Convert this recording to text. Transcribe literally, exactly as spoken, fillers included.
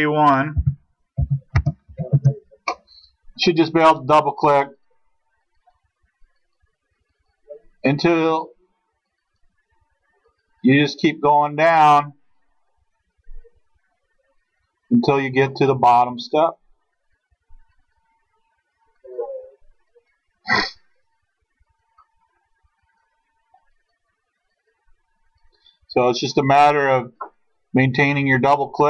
one. Should just be able to double click until you just keep going down until you get to the bottom step. So it's just a matter of maintaining your double click.